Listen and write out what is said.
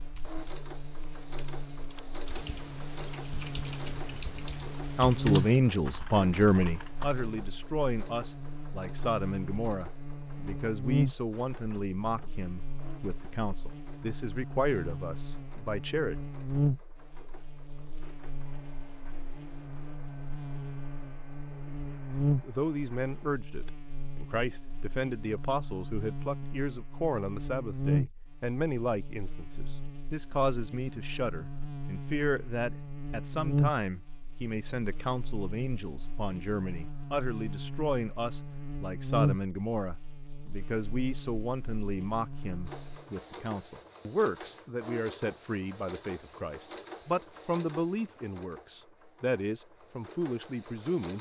council of angels upon Germany, utterly destroying us like Sodom and Gomorrah, because we so wantonly mock him with the council. This is required of us by charity. Though these men urged it, and Christ defended the apostles who had plucked ears of corn on the Sabbath day, and many like instances. This causes me to shudder, in fear that at some time he may send a council of angels upon Germany, utterly destroying us like Sodom and Gomorrah, because we so wantonly mock him with the council. Works that we are set free by the faith of Christ, but from the belief in works, that is, from foolishly presuming